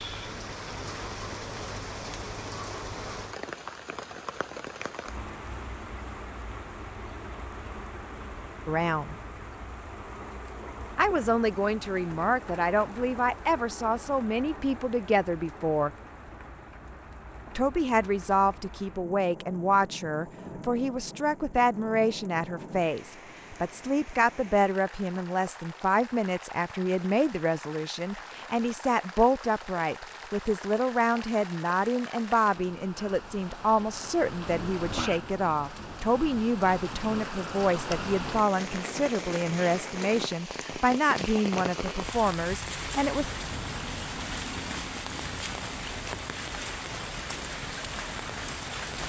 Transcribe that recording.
Brown. I was only going to remark that I don't believe I ever saw so many people together before. Toby had resolved to keep awake and watch her, for he was struck with admiration at her face, but sleep got the better of him in less than 5 minutes after he had made the resolution, and he sat bolt upright, with his little round head nodding and bobbing until it seemed almost certain that he would shake it off. Toby knew by the tone of her voice that he had fallen considerably in her estimation by not being one of the performers, and it was